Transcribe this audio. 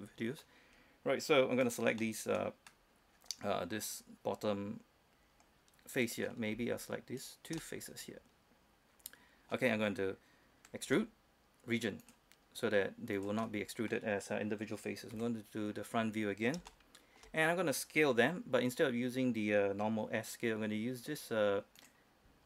videos. Right, so I'm going to select these this bottom face here. Maybe I'll select these two faces here. Okay, I'm going to extrude region so that they will not be extruded as individual faces. I'm going to do the front view again, and I'm going to scale them, but instead of using the normal S scale, I'm going to use this